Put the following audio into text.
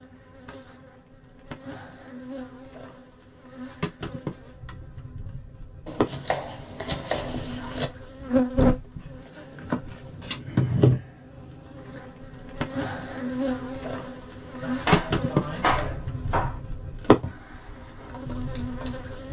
(no speech)